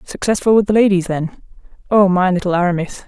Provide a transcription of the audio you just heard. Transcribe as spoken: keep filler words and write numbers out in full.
Successful with the ladies, then? Oh, my little Aramis.